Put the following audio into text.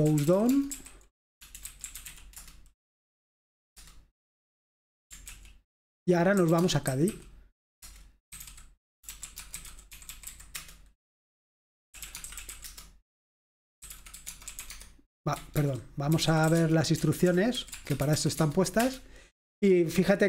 Hold on. Y ahora nos vamos a Cádiz. Perdón, vamos a ver las instrucciones, que para eso están puestas. Y fíjate